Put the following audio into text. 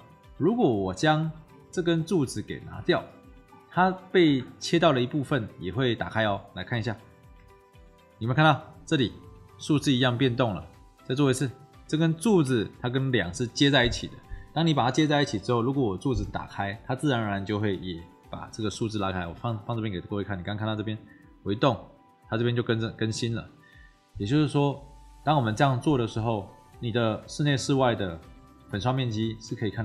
如果我将这根柱子给拿掉，它被切到了一部分也会打开哦。来看一下，有没有看到这里数字一样变动了？再做一次，这根柱子它跟梁是接在一起的。当你把它接在一起之后，如果我柱子打开，它自然而然就会也把这个数字拉开。我放这边给各位看，你刚看到这边我一动，它这边就更新了。也就是说，当我们这样做的时候，你的室内室外的粉刷面积是可以看